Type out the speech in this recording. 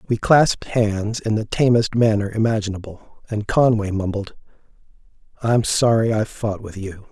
We clasped hands in the tamest manner imaginable, and Conway mumbled, "I'm sorry I fought with you."